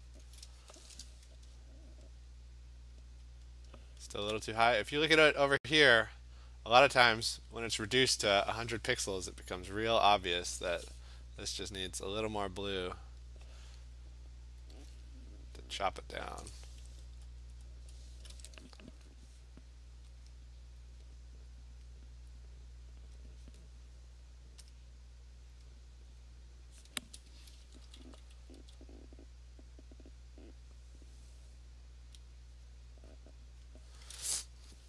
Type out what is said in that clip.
Still a little too high. If you look at it over here, a lot of times when it's reduced to 100 pixels, it becomes real obvious that this just needs a little more blue to chop it down.